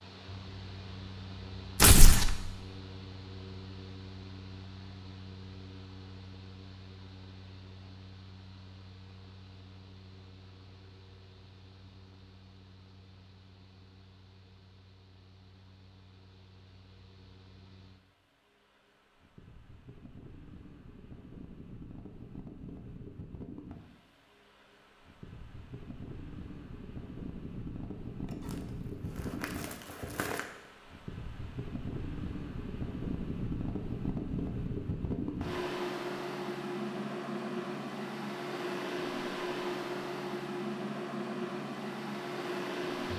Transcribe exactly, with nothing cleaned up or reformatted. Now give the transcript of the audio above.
(no speech)